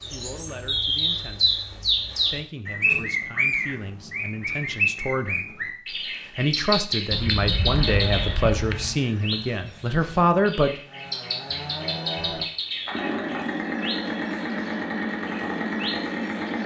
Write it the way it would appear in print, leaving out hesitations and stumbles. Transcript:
He wrote a letter to the intendant, thanking him for his kind feelings and intentions toward him, and he trusted that he might one day have the pleasure of seeing him again. Let her father, but